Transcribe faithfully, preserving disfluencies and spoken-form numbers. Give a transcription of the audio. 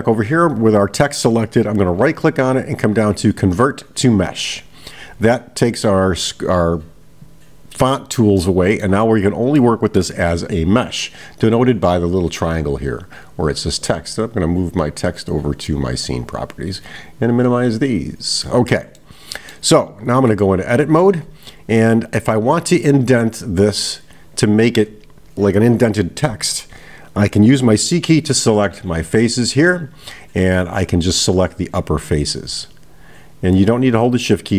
Over here with our text selected, I'm going to right click on it and come down to Convert to Mesh. That takes our, our font tools away, and now we can only work with this as a mesh, denoted by the little triangle here where it says text. So I'm going to move my text over to my scene properties and minimize these. Okay, so now I'm going to go into edit mode, and if I want to indent this to make it like an indented text, I can use my C key to select my faces here, and I can just select the upper faces. And you don't need to hold the shift key.